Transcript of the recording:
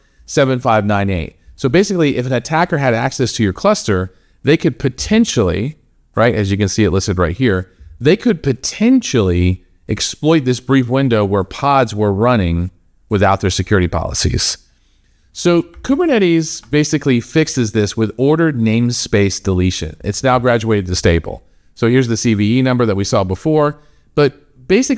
7598. So basically, if an attacker had access to your cluster, they could potentially, right, as you can see it listed right here, they could potentially exploit this brief window where pods were running without their security policies. So Kubernetes basically fixes this with ordered namespace deletion. It's now graduated to stable. So here's the CVE number that we saw before, but basically